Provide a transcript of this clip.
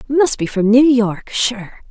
Must be from New York, sure.